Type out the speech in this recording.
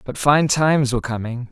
But fine times were coming.